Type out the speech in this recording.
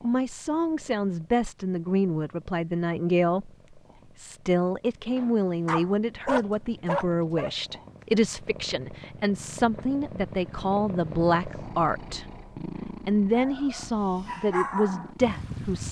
"My song sounds best in the greenwood," replied the nightingale. Still it came willingly when it heard what the emperor wished. It is fiction, and something that they call the black art. And then he saw that it was Death who